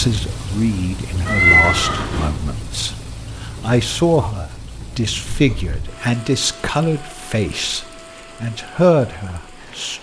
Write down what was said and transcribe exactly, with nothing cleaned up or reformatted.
Missus Reed in her last moments. I saw her disfigured and discoloured face, and heard her